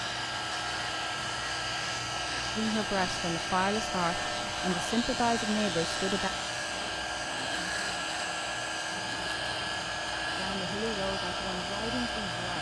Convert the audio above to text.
In her breast from the fireless hearth, and the sympathizing neighbours stood about. Down the hilly road like one riding from her life.